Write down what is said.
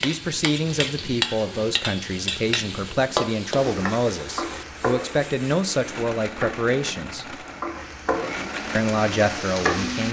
These proceedings of the people of those countries occasioned perplexity and trouble to Moses, who expected no such warlike preparations. Brother-in-law Jethro, when he came